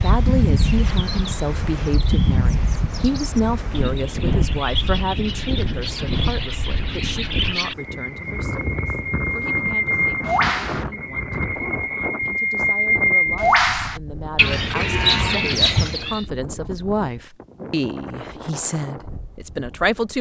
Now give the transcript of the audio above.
Badly as he had himself behaved to Mary, he was now furious with his wife for having treated her so heartlessly that she could not return to her studies. For he began to think she might be one to depend upon, and to desire her alliance in the matter of ousting Sepia from the confidence of his wife. "He said, "it's been a trifle too